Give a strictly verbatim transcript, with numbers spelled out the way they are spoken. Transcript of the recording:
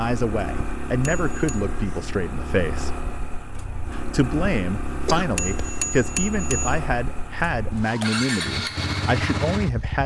eyes away and never could look people straight in the face. To blame, finally, because even if I had had magnanimity, I should only have had